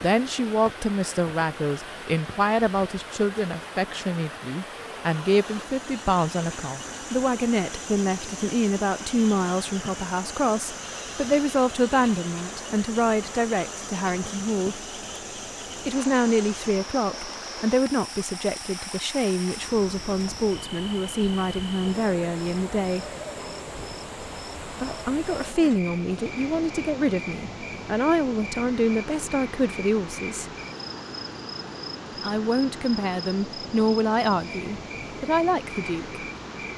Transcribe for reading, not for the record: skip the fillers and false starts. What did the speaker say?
Then she walked to Mr. Raggles, inquired about his children affectionately, and gave him £50 on account. The wagonette had been left at an inn about 2 miles from Copperhouse Cross, but they resolved to abandon that and to ride direct to Harrington Hall. It was now nearly 3 o'clock, and they would not be subjected to the shame which falls upon sportsmen who are seen riding home very early in the day. But I got a feeling on me that you wanted to get rid of me, and I all the time doing the best I could for the horses. I won't compare them, nor will I argue, but I like the Duke.